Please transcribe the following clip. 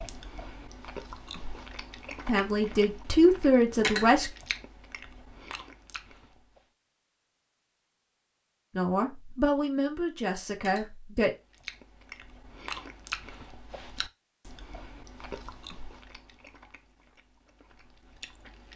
family did 2/3 of the West Noah, but remember, Jessica, that